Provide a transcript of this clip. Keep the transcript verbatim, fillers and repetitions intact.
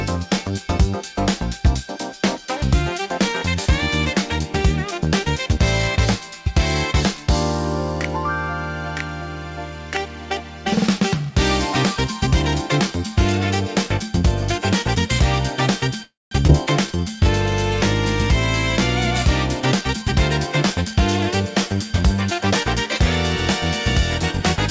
(no speech)